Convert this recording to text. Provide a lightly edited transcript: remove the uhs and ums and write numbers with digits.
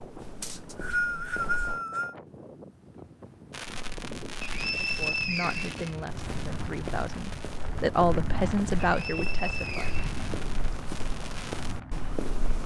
Not have been less than 3,000. That all the peasants about here would testify.